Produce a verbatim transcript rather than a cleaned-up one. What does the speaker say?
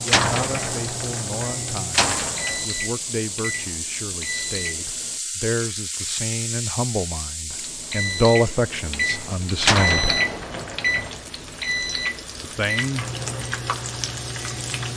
Yet not unfaithful nor unkind, with workday virtues surely stayed. Theirs is the sane and humble mind, and dull affections undismayed. The thing